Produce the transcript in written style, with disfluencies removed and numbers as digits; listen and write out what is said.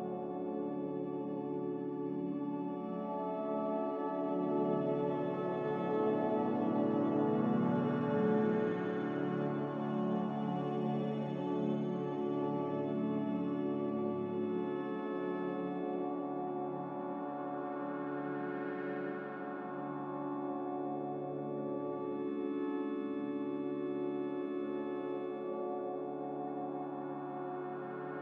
(no speech)